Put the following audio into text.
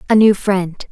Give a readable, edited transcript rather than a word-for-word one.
A new friend.